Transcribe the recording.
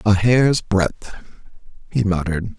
"A hair's breadth," he muttered.